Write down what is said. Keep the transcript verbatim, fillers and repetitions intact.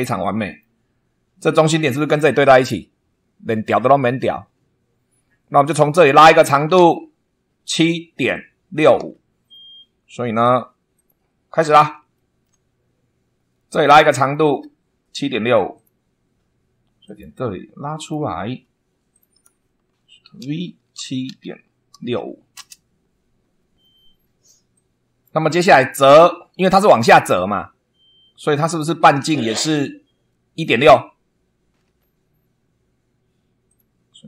非常完美。这中心点是不是跟这里对在一起？连调都都没调。那我们就从这里拉一个长度 七点六五， 所以呢，开始啦。这里拉一个长度 七点六五， 这点这里拉出来 V 七点六五。那么接下来折，因为它是往下折嘛，所以它是不是半径也是 一点六？